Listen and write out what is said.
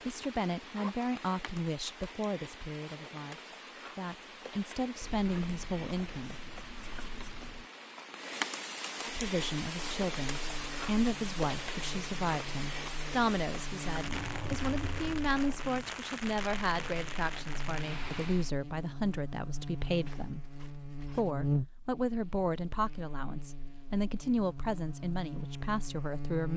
Mr. Bennet had very often wished before this period of his life that, instead of spending his whole income in the provision of his children and of his wife if she survived him. Dominoes, he said, is one of the few manly sports which have never had great attractions for me. The loser by the 100 that was to be paid for them. For, what with her board and pocket allowance, and the continual presents in money which passed to her through her